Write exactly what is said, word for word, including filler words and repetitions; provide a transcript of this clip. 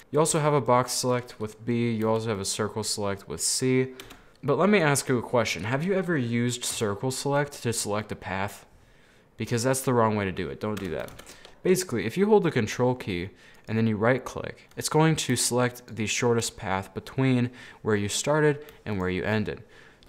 You also have a box select with B. You also have a circle select with C. But let me ask you a question. Have you ever used circle select to select a path? Because that's the wrong way to do it. Don't do that. Basically, if you hold the control key and then you right click, it's going to select the shortest path between where you started and where you ended.